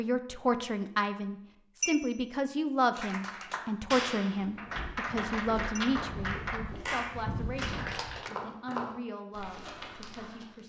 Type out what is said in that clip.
You're torturing Ivan simply because you love him, and torturing him because you love Dmitri through self-laceration with an unreal love, because you